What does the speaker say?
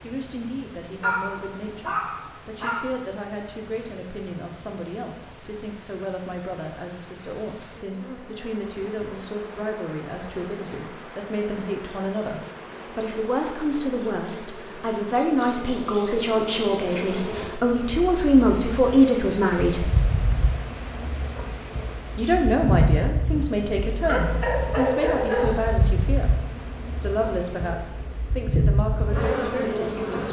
He wished indeed that he had more good nature, but she feared that I had too great an opinion of somebody else to think so well of my brother as a sister ought, since between the two there was a sort of rivalry as to abilities that made them hate one another. But if the worst comes to the worst, I've a very nice pink gauze which Aunt Shaw gave me, only 2 or 3 months before Edith was married. You don't know, my dear. Things may take a turn. Things may not be so bad as you fear. Sir Lovelace, perhaps, thinks it the mark of a great spirit if you do it.